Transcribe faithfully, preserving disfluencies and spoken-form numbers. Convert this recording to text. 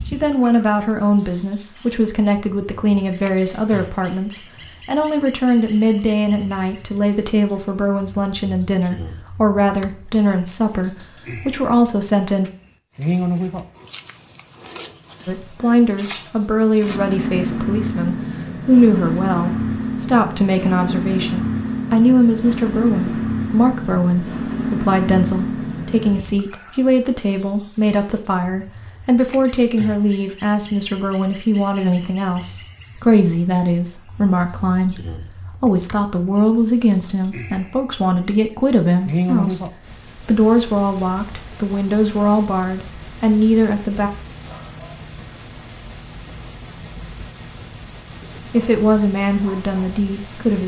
She then went about her own business, which was connected with the cleaning of various other apartments, and only returned at midday and at night to lay the table for Berwin's luncheon and dinner, or rather, dinner and supper, which were also sent in. Blinders, a burly, ruddy-faced policeman, who knew her well, stopped to make an observation. "I knew him as Mister Berwin, Mark Berwin," replied Denzil, taking a seat. She laid the table, made up the fire, and before taking her leave, asked Mister Berwin if he wanted anything else. "Crazy, that is," remarked Klein. "Always thought the world was against him, and folks wanted to get quit of him. Else. The doors were all locked, the windows were all barred, and neither at the back. If it was a man who had done the deed, could have